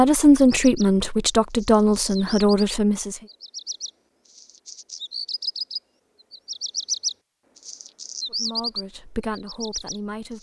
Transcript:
Medicines and treatment which Dr. Donaldson had ordered for Mrs. Hickey. But Margaret began to hope that he might have